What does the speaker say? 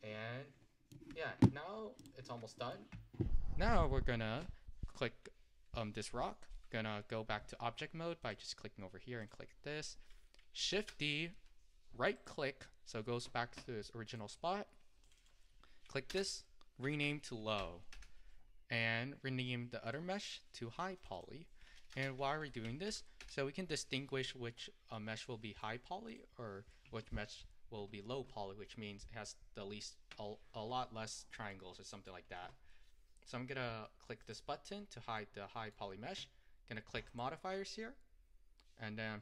And yeah, now it's almost done. Now we're gonna click this rock. Gonna go back to object mode by just clicking over here and click this. Shift D, right click, so it goes back to its original spot. Click this, rename to low, and rename the other mesh to high poly. And why are we doing this? So we can distinguish which mesh will be high poly or which mesh will be low poly, which means it has the least a lot less triangles or something like that. So I'm gonna click this button to hide the high poly mesh. Gonna click modifiers here, and then I'm